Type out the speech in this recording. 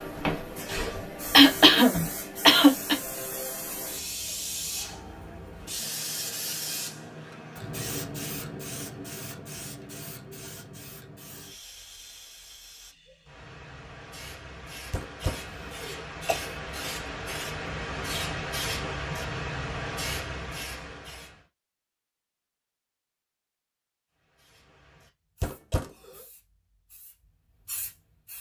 (no speech)